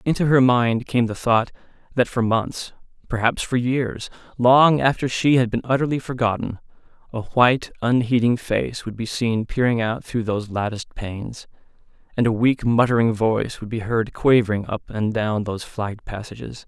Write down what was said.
Into her mind came the thought that for months, perhaps for years, long after she had been utterly forgotten, a white, unheeding face would be seen peering out through those latticed panes, and a weak, muttering voice would be heard quavering up and down those flagged passages.